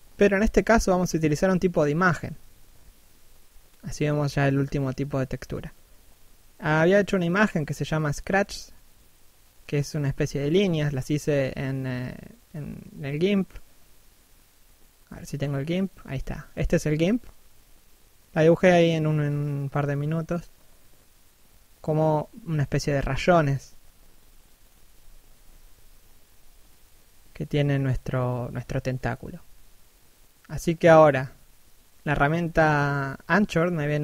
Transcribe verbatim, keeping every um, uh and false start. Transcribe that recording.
pero en este caso vamos a utilizar un tipo de imagen. Así vemos ya el último tipo de textura. Había hecho una imagen que se llama Scratch, que es una especie de líneas, las hice en, eh, en el GIMP. A ver si tengo el GIMP, ahí está, este es el GIMP. La dibujé ahí en un, en un par de minutos, como una especie de rayones que tiene nuestro, nuestro tentáculo. Así que ahora la herramienta Anchor me viene